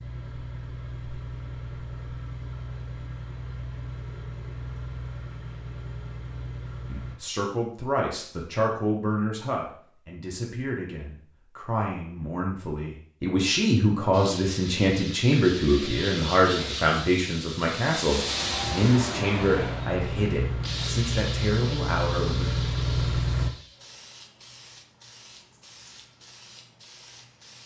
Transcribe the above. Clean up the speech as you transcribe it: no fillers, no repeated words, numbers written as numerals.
circled thrice the charcoal burner's hut, and disappeared again, crying mournfully. It was she who caused this enchanted chamber to appear in the heart of the foundations of my castle, and in this chamber I have hidden since that terrible hour when the